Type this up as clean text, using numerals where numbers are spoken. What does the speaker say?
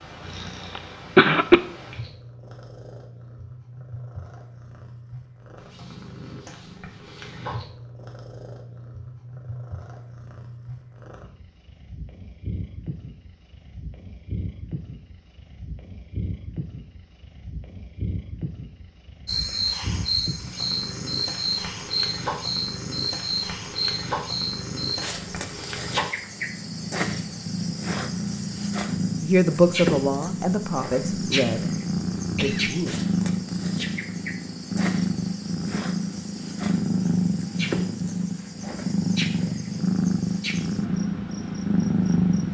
Hear the books of the law and the prophets read.